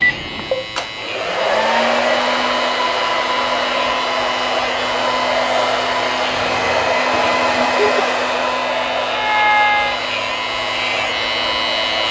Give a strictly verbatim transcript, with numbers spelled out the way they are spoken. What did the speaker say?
(no speech)